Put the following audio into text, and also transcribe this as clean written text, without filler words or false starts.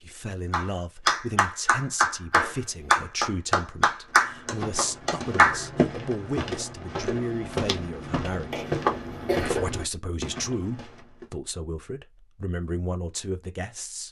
She fell in love with an intensity befitting her true temperament, and with a stubbornness that bore witness to the dreary failure of her marriage. "If what I suppose is true," thought Sir Wilfrid, remembering one or two of the guests,